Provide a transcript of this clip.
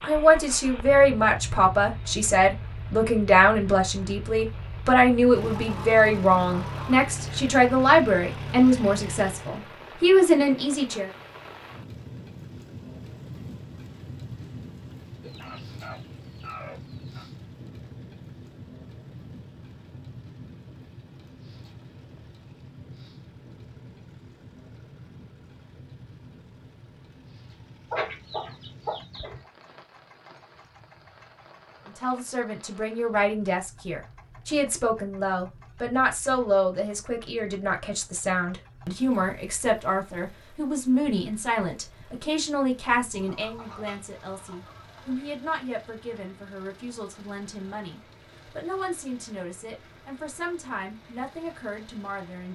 "I wanted to very much, Papa," she said, looking down and blushing deeply, "but I knew it would be very wrong." Next, she tried the library and was more successful. He was in an easy chair. "Tell the servant to bring your writing desk here." She had spoken low, but not so low that his quick ear did not catch the sound. Humor, except Arthur, who was moody and silent, occasionally casting an angry glance at Elsie, whom he had not yet forgiven for her refusal to lend him money. But no one seemed to notice it, and for some time nothing occurred to mar their